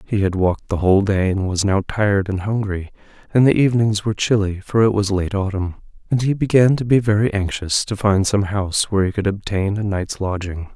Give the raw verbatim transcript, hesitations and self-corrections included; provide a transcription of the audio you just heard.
He had walked the whole day and was now tired and hungry, and the evenings were chilly, for it was late autumn, and he began to be very anxious to find some house where he could obtain a night's lodging.